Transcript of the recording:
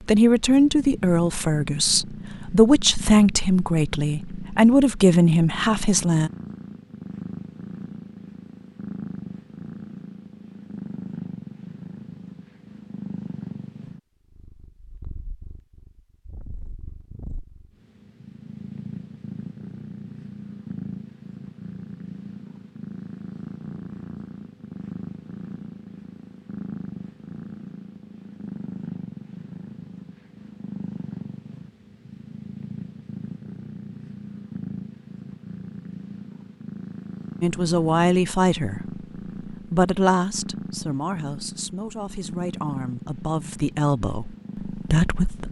Then he returned to the Earl Fergus. The witch thanked him greatly, and would have given him half his land. It was a wily fighter, but at last Sir Marhaus smote off his right arm above the elbow, that with